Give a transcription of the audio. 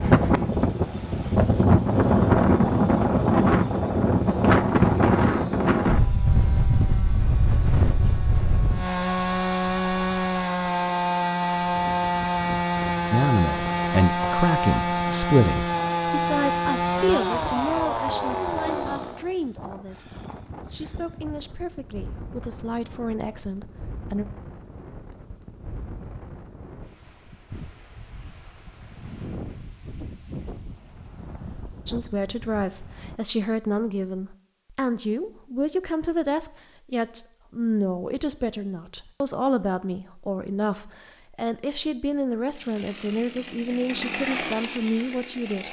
And cracking, splitting. Besides, I feel that tomorrow I shall find I've dreamed all this. She spoke English perfectly, with a slight foreign accent, and where to drive, as she heard none given. And you? Will you come to the desk? Yet, no, it is better not. She knows all about me, or enough. And if she'd been in the restaurant at dinner this evening, she could have done for me what you did.